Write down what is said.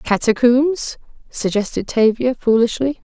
Catacombs? Suggested Tavia foolishly.